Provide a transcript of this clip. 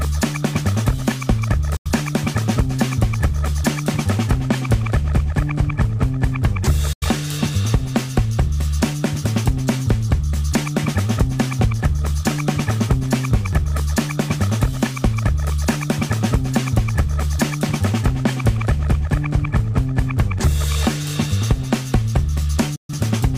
(no speech)